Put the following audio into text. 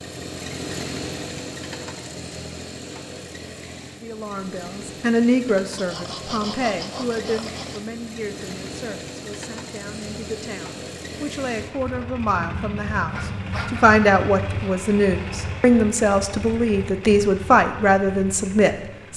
The alarm bells, and a Negro servant, Pompey, who had been for many years in their service, was sent down into the town, which lay a quarter of a mile from the house, to find out what was the news, bring themselves to believe that these would fight rather than submit,